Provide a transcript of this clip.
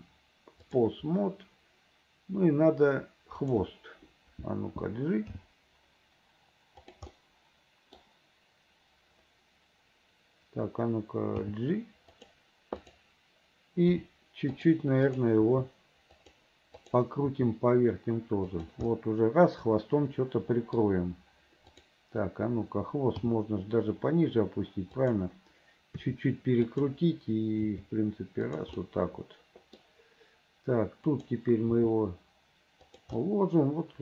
POS-мод. Ну и надо хвост. А ну-ка, держи. Так, а ну-ка, G. И чуть-чуть, наверное, его покрутим, повертим тоже. Вот уже раз, хвостом что-то прикроем. Так, а ну-ка, хвост можно даже пониже опустить, правильно? Чуть-чуть перекрутить и, в принципе, раз, вот так вот. Так, тут теперь мы его уложим. Вот